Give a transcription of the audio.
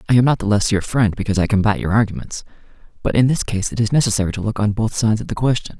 I am not the less your friend because I combat your arguments, but in this case it is necessary to look on both sides of the question.